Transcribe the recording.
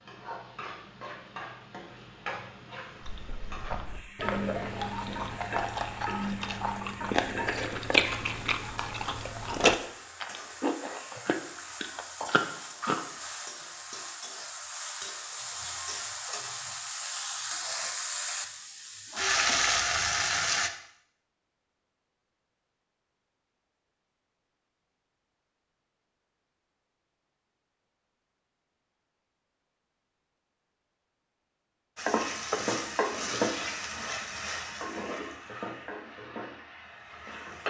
(no speech)